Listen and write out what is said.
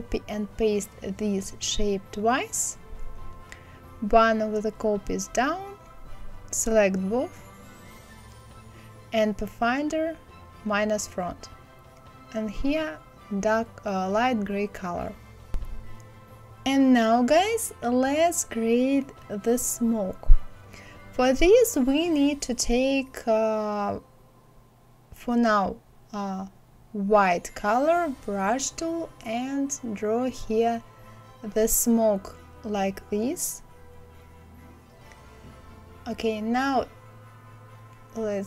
copy and paste this shape twice, one of the copies down, select both, and Pathfinder minus front, and here light gray color. And now guys, let's create the smoke. For this we need to take for now white color brush tool and draw here the smoke like this. Okay, now let's